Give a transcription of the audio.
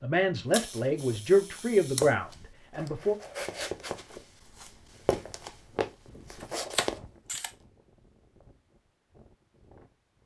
The man's left leg was jerked free of the ground, and before...